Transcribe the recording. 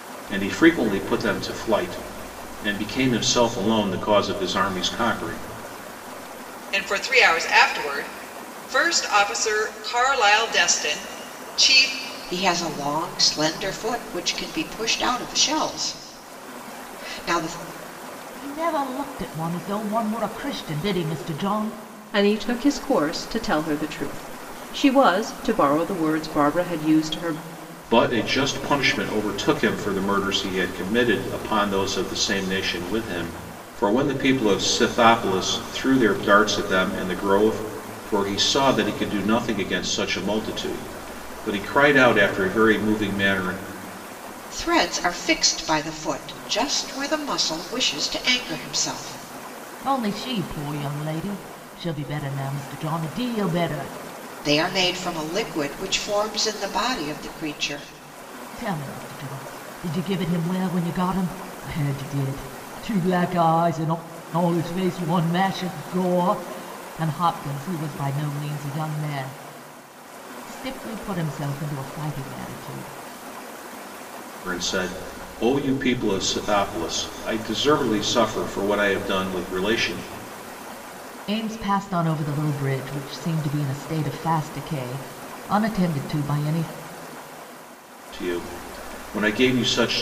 and he frequently put them to flight, and became himself alone the cause of his army's conquering. And for 3 hours afterward, First Officer Carlisle Destin, Chief... He has a long, slender foot which can be pushed out of the shells. Now He never looked at one as though one were a Christian, did he, Mr. John? And he took his course to tell her the truth. She was, to borrow the words Barbara had used to her... But a just punishment overtook him for the murders he had committed upon those of the same nation with him. For when the people of Scythopolis threw their darts at them in the grove, for he saw that he could do nothing against such a multitude, but he cried out after a very moving manner, Threads are fixed by the foot, just where the muscle wishes to anchor himself. Only she, poor young lady. She'll be better now, Mr. John, a deal better. They are made from a liquid which forms in the body of the creature. Tell me, Mr. John, did you give it him well when you got him? I heard you did. 2 black eyes and all his face one mash of gore. And Hopkins, who was by no means a young man, stiffly put himself into a fighting attitude. And said, O you people of Scythopolis, I deservedly suffer for what I have done with relation. Ames passed on over the little bridge, which seemed to be in a state of fast decay, unattended to by any... To you, when I gave you such